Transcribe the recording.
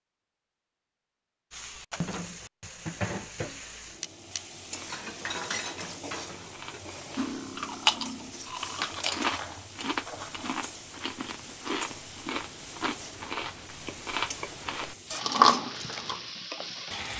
(no speech)